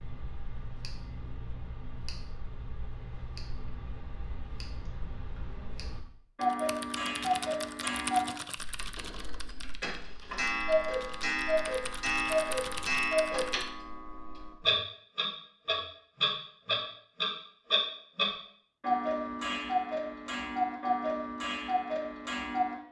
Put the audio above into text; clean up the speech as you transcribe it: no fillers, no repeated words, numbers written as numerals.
(no speech)